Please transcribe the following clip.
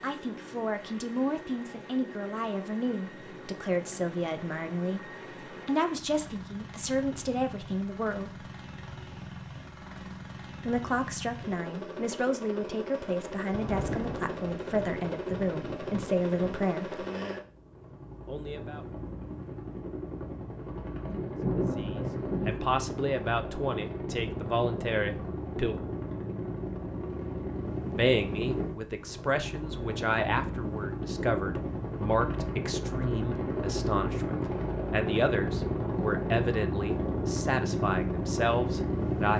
"I think Flora can do more things than any girl I ever knew," declared Sylvia admiringly. "And I was just thinking the servants did everything in the world." When the clock struck 9, Miss Rosalie would take her place behind the desk on the platform at the further end of the room, and say a little prayer. Only about disease, and possibly about 20 take the voluntary pill, baying me with expressions which I afterward discovered marked extreme astonishment, and the others were evidently satisfying themselves that I